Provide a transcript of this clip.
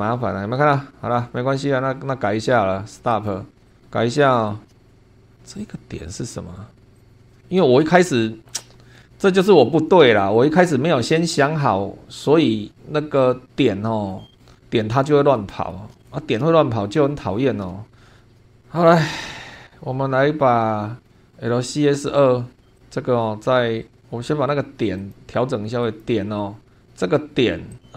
麻烦了，有没有看到？好了，没关系啊，那改一下了 ，stop， 改一下哦。这个点是什么？因为我一开始，这就是我不对啦，我一开始没有先想好，所以那个点哦，点它就会乱跑啊，点会乱跑就很讨厌哦。好来，我们来把 LCS2 这个哦，我们先把那个点调整一下，为点哦，这个点。